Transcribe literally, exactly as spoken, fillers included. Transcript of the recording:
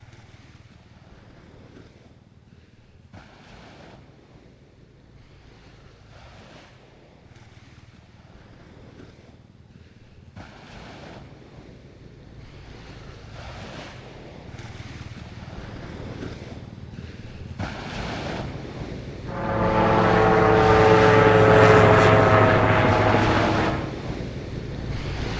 (no speech)